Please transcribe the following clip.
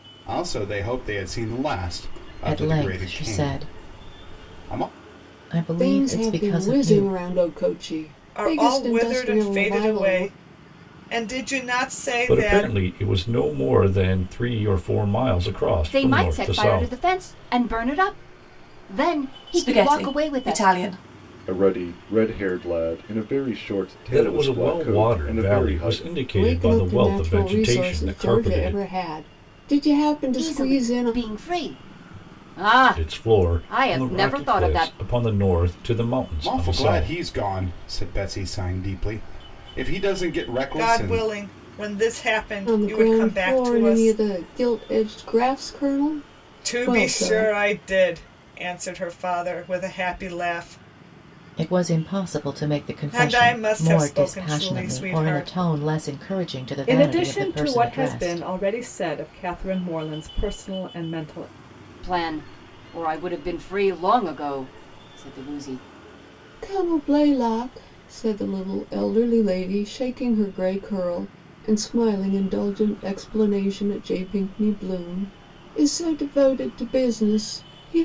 Also, they hoped they had seen the last of the degraded king. She said, I believe it's because of you. Around Okochi. Are all withered and faded away. And did you not say that... But apparently it was no more than 3 or 4 miles across from north to south. They might set fire to the fence and burn it up. Then he could walk away with it. Italian. A ruddy, red-haired lad in a very short tail. That it was a well-watered valley was indicated by the wealth of vegetation that carpeted it. Did you happen to squeeze in on being free? Its floor. I have never thought of that. Upon the north to the mountains. I'm awful glad he's gone, said Betsy, sighing deeply. If he doesn't get reckless, God willing, when this happened, you would come back to us. Any of the gilt-edged graphs, Colonel? To be sure I did, answered her father with a happy laugh. It was impossible to make the confession more dispassionately or in a tone less encouraging to the vanity of the person addressed. In addition to what has been already said of Catherine Morland's personal and mental plan, or I would have been free long ago, said the woozy. Colonel Blaylock, said the little elderly lady, shaking her gray curl and smiling indulgent explanation at J. Pinkney Bloom, is so devoted to business.